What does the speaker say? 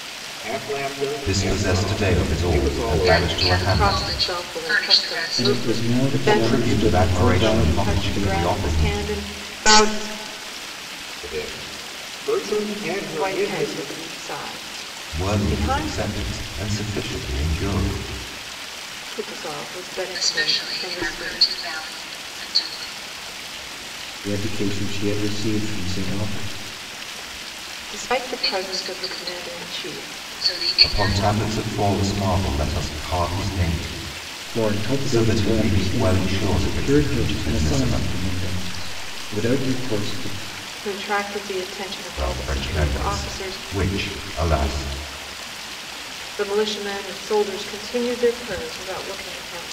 Dispossessed today of his orbit and vanished to a hamlet. Tribute of admiration and homage to the office. Worthy of acceptance and sufficiently enduring. Especially in our primitive valley and temple. The education she had received from St. Albert. Despite the presence of the Commander-in-Chief, upon tablets of flawless marble let us carve his name, Lord, so that he may be well insured of the duties of his mission, without recourse to who attracted the attention of all the French officers, which, alas, the militiamen and soldiers continued their prayers without looking at him.